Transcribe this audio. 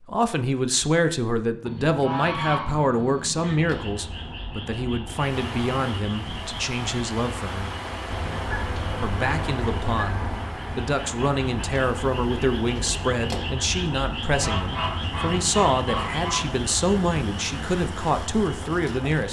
Often he would swear to her that the devil might have power to work some miracles, but that he would find it beyond him to change his love for her. Or back into the pond, the ducks running in terror from her with their wings spread, and she not pressing them, for he saw that had she been so minded, she could have caught 2 or 3 of the nearest.